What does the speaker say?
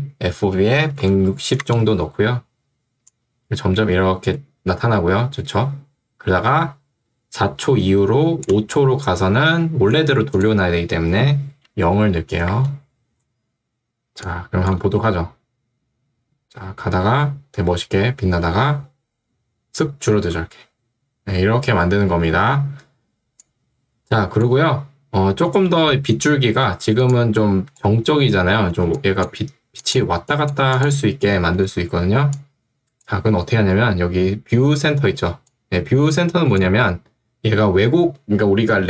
FOB에 160 정도 넣고요. 점점 이렇게 나타나고요. 좋죠? 그러다가 4초 이후로 5초로 가서는 원래대로 돌려놔야 되기 때문에 0을 넣을게요. 자, 그럼 한번 보도록 하죠. 자, 가다가 되게 멋있게 빛나다가 쓱 줄어들죠. 이렇게. 네, 이렇게 만드는 겁니다. 자, 그리고요. 조금 더 빗줄기가 지금은 좀 정적이잖아요. 좀 얘가 빛이 왔다 갔다 할 수 있게 만들 수 있거든요. 자, 그건 어떻게 하냐면 여기 뷰 센터 있죠. 네, 뷰 센터는 뭐냐면 얘가 왜곡, 그러니까 우리가